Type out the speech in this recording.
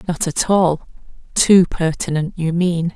Not at all. Too pertinent, you mean.